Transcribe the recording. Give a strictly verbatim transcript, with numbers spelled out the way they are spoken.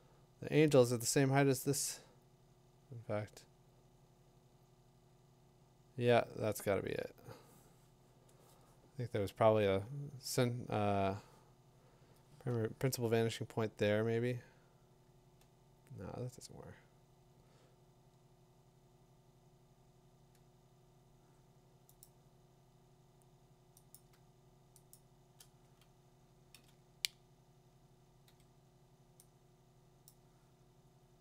The angels are the same height as this. In fact. Yeah, that's got to be it. I think there was probably a uh, principal vanishing point there, maybe. No, that doesn't work.